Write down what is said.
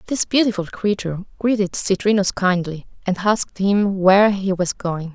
This beautiful creature greeted Citrinus kindly and asked him where he was going.